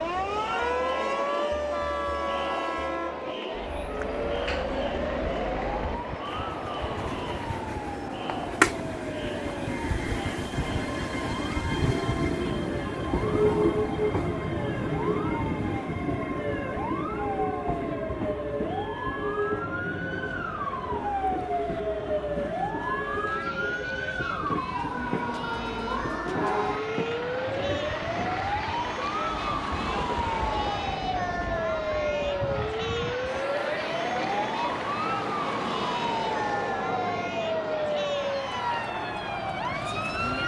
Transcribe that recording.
(no speech)